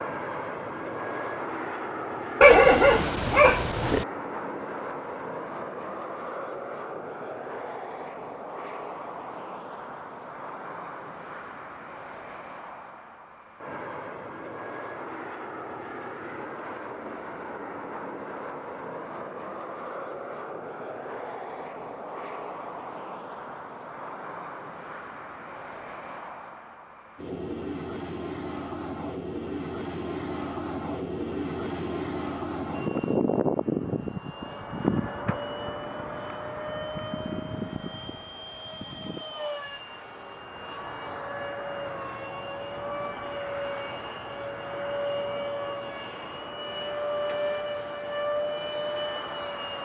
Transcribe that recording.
(no speech)